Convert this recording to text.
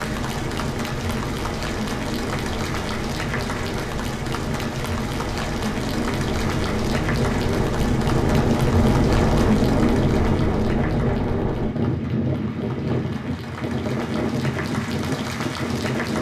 (no speech)